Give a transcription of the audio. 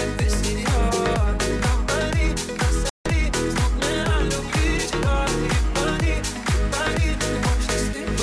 (no speech)